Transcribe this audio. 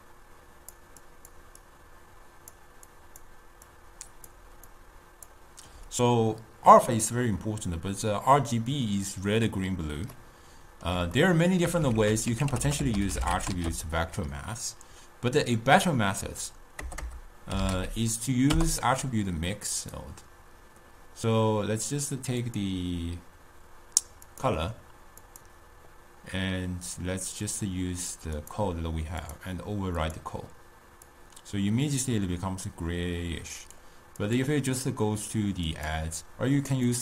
So alpha is very important, but RGB is red, green, blue. There are many different ways you can potentially use attributes vector math, but a better method is to use attribute mix node. So let's just take the color and let's just use the code that we have and override the code. So immediately it becomes grayish. But if it just goes to the ads, or you can use